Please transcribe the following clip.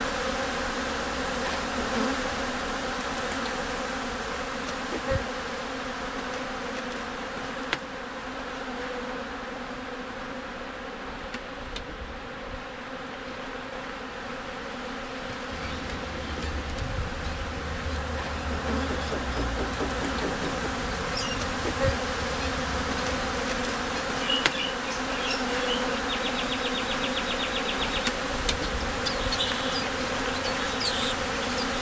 Mhm. Mhm.